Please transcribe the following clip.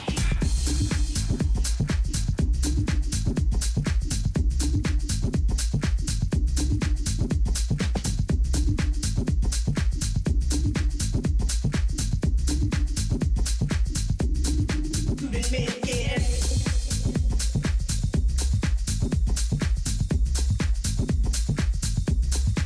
(no speech)